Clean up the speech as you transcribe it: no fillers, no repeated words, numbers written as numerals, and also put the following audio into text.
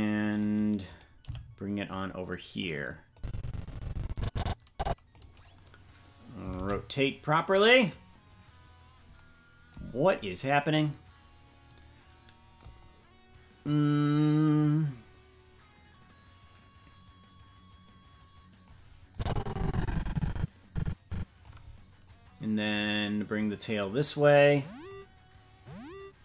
and bring it on over here. Rotate properly. What is happening? And then bring the tail this way.